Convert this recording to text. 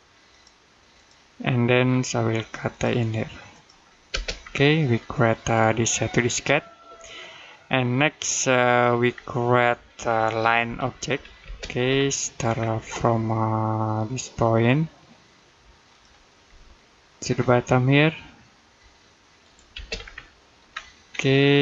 and then I will cut in here. Okay, we create this to diskette, and next we create line object. Okay, start from this point to the bottom here. Okay.